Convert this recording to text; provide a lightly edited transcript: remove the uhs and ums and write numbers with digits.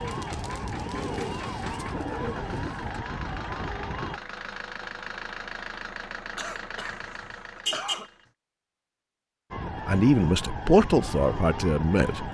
And even Mr. Portlethorpe had to admit